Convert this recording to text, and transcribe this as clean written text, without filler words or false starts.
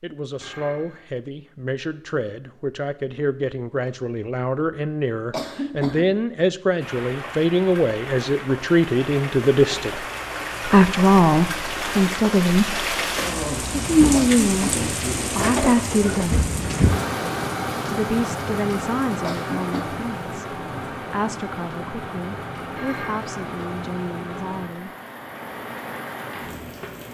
It was a slow, heavy, measured tread, which I could hear getting gradually louder and nearer, and then as gradually fading away as it retreated into the distance. After all, instead of taking more room, I'll have to ask you to go. Did the beast give any signs of normal things? Asked her Carver quickly, with absently genuine anxiety.